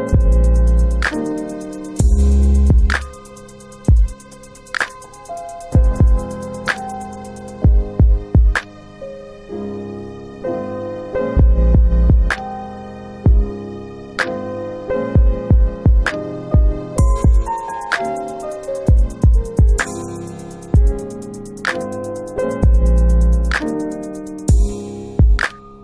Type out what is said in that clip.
(no speech)